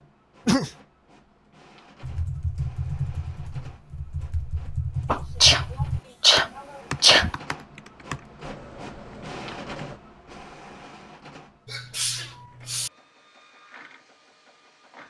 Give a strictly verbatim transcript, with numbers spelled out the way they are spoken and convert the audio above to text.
(no speech)